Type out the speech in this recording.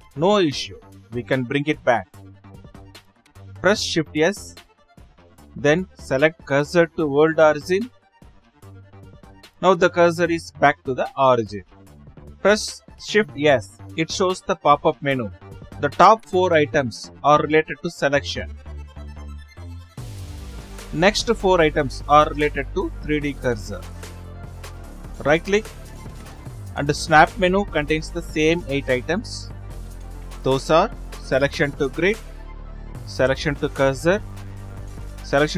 No issue, we can bring it back. Press Shift S, then select cursor to world origin. Now the cursor is back to the origin. Press Shift S, it shows the pop-up menu. The top 4 items are related to selection. Next 4 items are related to 3D cursor. Right click and the snap menu contains the same 8 items. Those are selection to grid, selection to cursor, selection